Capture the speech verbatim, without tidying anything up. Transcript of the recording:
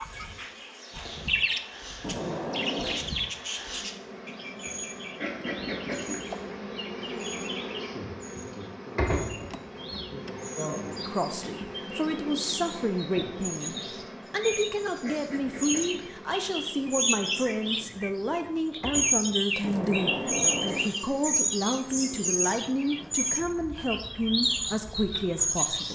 Crossly, for it was suffering great pain. And if you cannot get me free, I shall see what my friends, the lightning and thunder, can do. And he called loudly to the lightning to come and help him as quickly as possible.